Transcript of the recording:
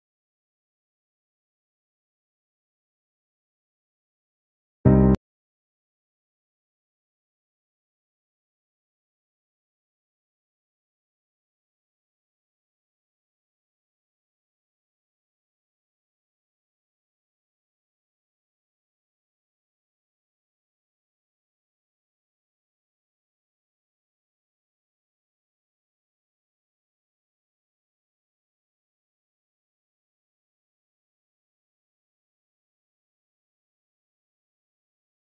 (no speech)